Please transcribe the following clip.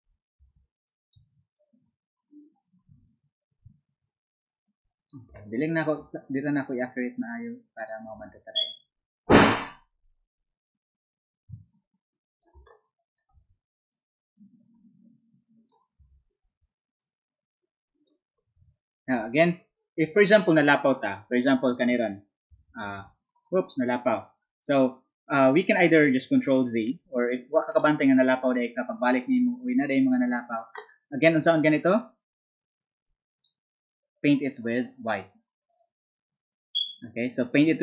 Biling na ako, dito na ako i-accurate na ayo para mabanto tayo. Now, again, if for example, nalapaw ta, for example, kaniron, nalapaw. So, we can either just control Z, or if waka kabantay nga nalapaw dahil kapag balik ni mo, uwi na dahil mga nalapaw. Again, unsaon ganito? Paint it with white. Okay, so paint it